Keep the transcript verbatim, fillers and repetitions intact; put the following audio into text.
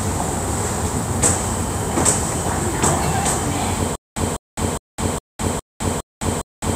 (no speech)